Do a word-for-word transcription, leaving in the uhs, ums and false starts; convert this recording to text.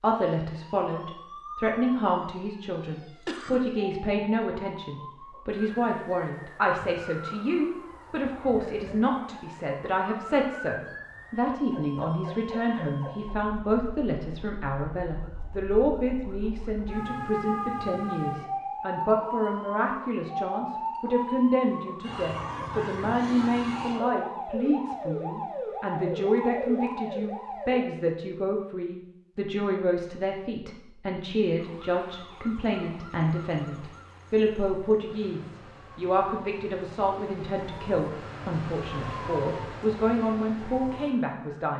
Other letters followed, threatening harm to his children. Portuguese paid no attention, but his wife worried. "I say so to you, but of course it is not to be said that I have said so." That evening on his return home he found both the letters from Arabella. "The law bids me send you to prison for ten years, and but for a miraculous chance would have condemned you to death. But the man you named for life pleads for you, and the jury that convicted you begs that you go free." The jury rose to their feet and cheered judge, complainant, and defendant. "Filippo Portuguese, you are convicted of assault with intent to kill." Unfortunate Ford was going on when Paul Caneback was dying.